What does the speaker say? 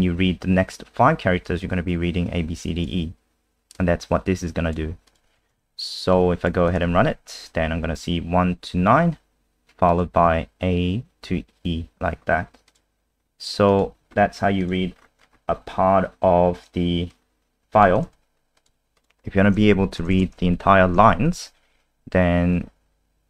you read the next 5 characters, you're going to be reading A, B, C, D, E. And that's what this is going to do. So if I go ahead and run it, then I'm going to see 1 to 9, followed by A to E, like that. So that's how you read a part of the file. If you want to be able to read the entire lines, then